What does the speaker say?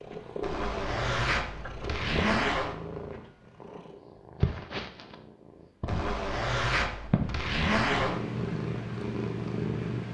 (no speech)